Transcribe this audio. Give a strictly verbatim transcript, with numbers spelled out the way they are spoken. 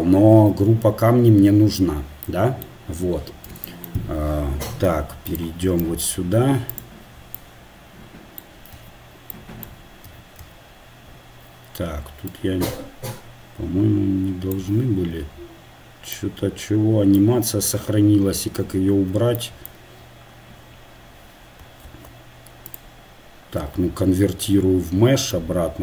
но группа камней мне нужна, да, вот. А, так, перейдем вот сюда. Так, тут я, по-моему, не должны были. Что-то чего, анимация сохранилась, и как ее убрать. Так, ну конвертирую в mesh обратно.